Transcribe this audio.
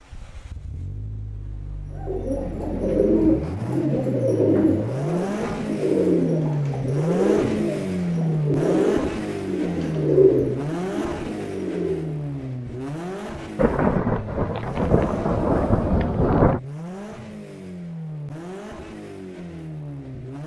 (no speech)